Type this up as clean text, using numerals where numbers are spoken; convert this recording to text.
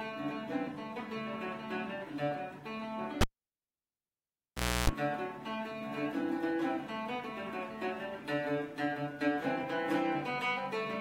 (no speech)